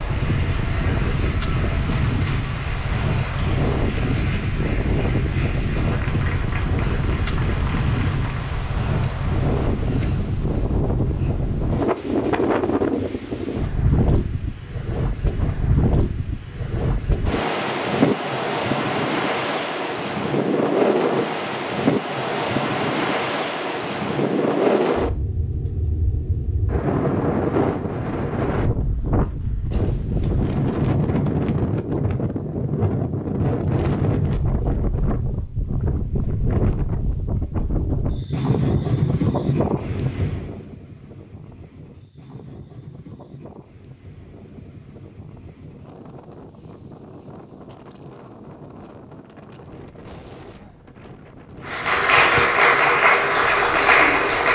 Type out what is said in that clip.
(no speech)